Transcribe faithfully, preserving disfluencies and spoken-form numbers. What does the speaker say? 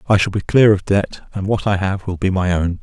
I shall be clear of debt, and what I have will be my own.